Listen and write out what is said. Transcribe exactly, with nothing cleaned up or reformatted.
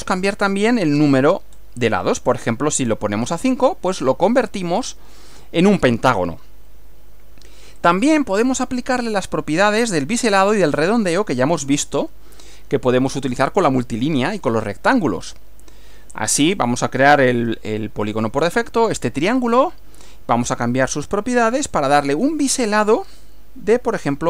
cambiar también el número de lados. Por ejemplo, si lo ponemos a cinco, pues lo convertimos en un pentágono. También podemos aplicarle las propiedades del biselado y del redondeo que ya hemos visto que podemos utilizar con la multilínea y con los rectángulos. Así vamos a crear el, el polígono por defecto, este triángulo. Vamos a cambiar sus propiedades para darle un biselado de, por ejemplo,